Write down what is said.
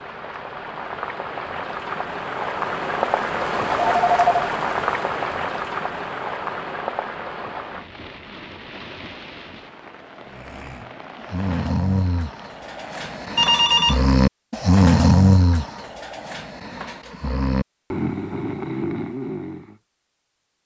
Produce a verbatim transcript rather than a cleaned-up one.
(no speech)